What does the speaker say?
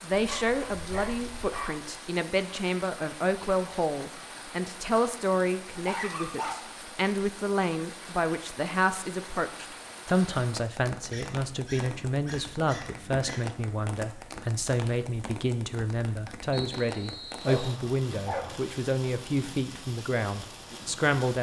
They show a bloody footprint in a bedchamber of Oakwell Hall, and tell a story connected with it, and with the lane by which the house is approached. Sometimes I fancy it must have been a tremendous flood that first made me wonder, and so made me begin to remember. I was ready, opened the window, which was only a few feet from the ground, scrambled out